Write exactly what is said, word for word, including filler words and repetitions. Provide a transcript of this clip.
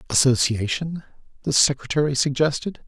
association, the secretary suggested.